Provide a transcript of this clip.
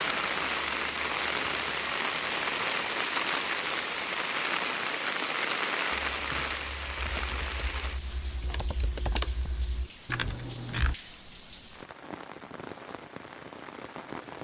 (no speech)